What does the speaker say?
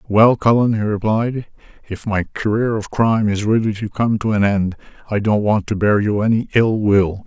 "Well, Cullen," he replied, "if my career of crime is really to come to an end, I don't want to bear you any ill will.